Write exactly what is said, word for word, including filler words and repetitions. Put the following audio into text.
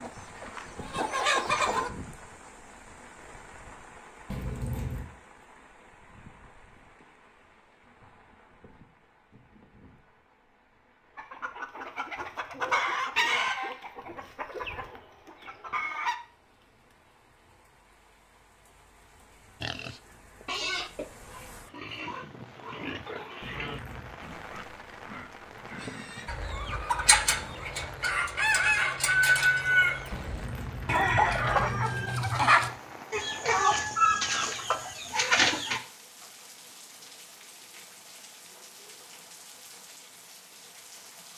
(no speech)